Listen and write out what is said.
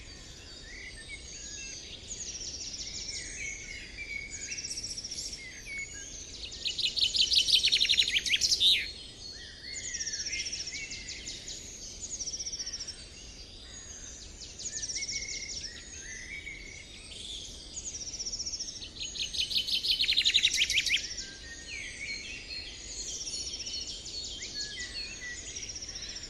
(no speech)